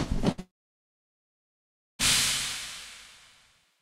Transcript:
(no speech)